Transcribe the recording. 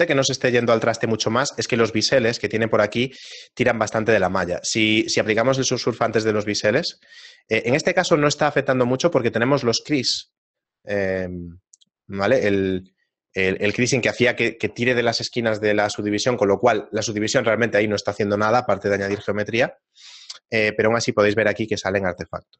que no se esté yendo al traste mucho más es que los biseles que tiene por aquí tiran bastante de la malla. Si aplicamos el Subsurf antes de los biseles, en este caso no está afectando mucho porque tenemos los crease, ¿vale? El creasing que hacía que tire de las esquinas de la subdivisión, con lo cual la subdivisión realmente ahí no está haciendo nada, aparte de añadir geometría, pero aún así podéis ver aquí que salen artefactos.